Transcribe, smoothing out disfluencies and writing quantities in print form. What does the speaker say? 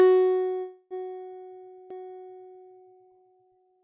(no speech)